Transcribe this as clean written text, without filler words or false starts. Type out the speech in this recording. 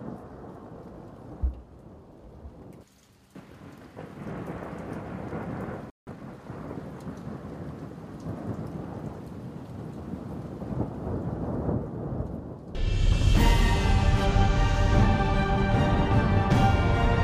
(no speech)